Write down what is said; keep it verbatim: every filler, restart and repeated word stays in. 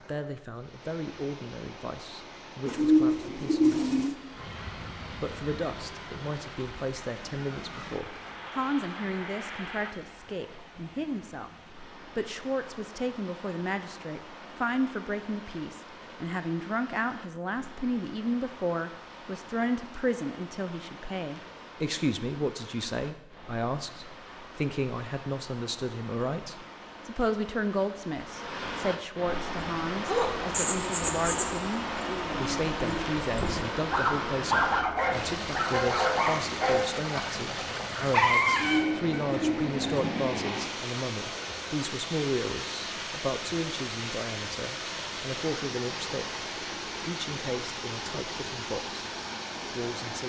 There they found a very ordinary vice, which was clamped a piece of metal. But for the dust, it might have been placed there ten minutes before. Hans, on hearing this, contrived to escape and hid himself. But Schwartz was taken before the magistrate, fined for breaking the piece, and having drunk out his last penny the evening before, was thrown into prison until he should pay. Excuse me, what did you say? I asked, thinking I had not understood him aright. Suppose we turn goldsmiths, said Schwartz to Hans, as they entered the large city. We stayed there three days and dug the whole place up, and took back with us a basketful of stone axes, arrowheads, three large prehistoric vases, and a mummy. These were small reels, about two inches in diameter, and a quarter of an inch thick, each encased in a tight-fitting box, walls and